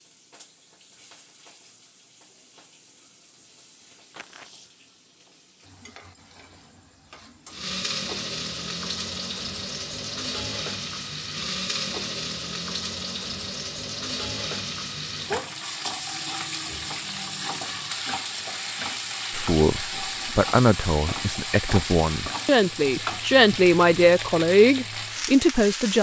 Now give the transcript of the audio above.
Fool. But Anatole is an active one. Gently, my dear colleague, interposed the judge.